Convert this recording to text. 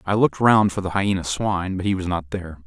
I looked round for the hyena swine, but he was not there.